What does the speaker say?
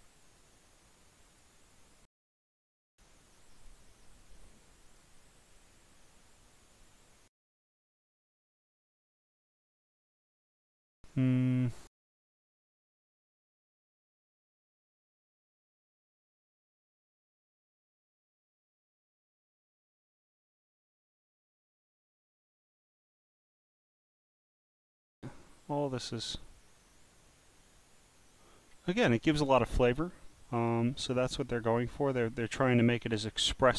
All this is, again, it gives a lot of flavor. So that's what they're going for. They're trying to make it as expressive